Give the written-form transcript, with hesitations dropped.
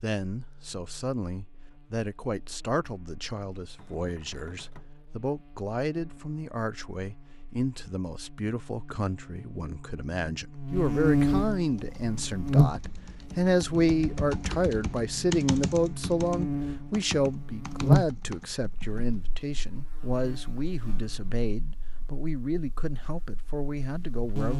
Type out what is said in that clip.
Then, so suddenly that it quite startled the childish voyagers, the boat glided from the archway into the most beautiful country one could imagine. "You are very kind," answered Dot, "and as we are tired by sitting in the boat so long, we shall be glad to accept your invitation." "Was we who disobeyed, but we really couldn't help it, for we had to go wherever